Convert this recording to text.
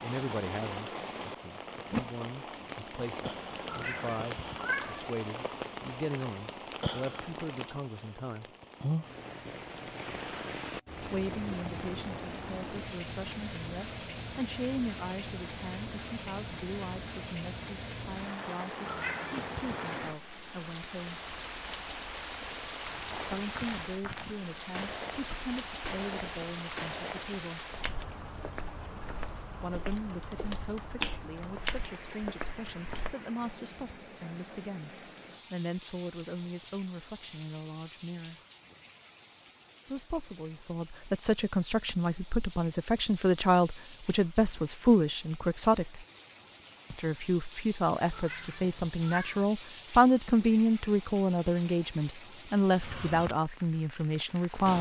And everybody has them. Let's see, 61. He places 55. Persuaded. He's getting on. He'll have 2/3 of Congress in time. Huh? Waving the invitation epistolary to refreshment and rest, and shading his eyes with his hand to keep out blue-eyed Clytemnestra's sighing glances, he excused himself and went home. Balancing a billiard cue in his hand, he pretended to play with a ball in the center of the table. One of them looked at him so fixedly and with such a strange expression that the master stopped and looked again, and then saw it was only his own reflection in a large mirror. It was possible, he thought, that such a construction might be put upon his affection for the child, which at best was foolish and quixotic. After a few futile efforts to say something natural, found it convenient to recall another engagement, and left without asking the information required.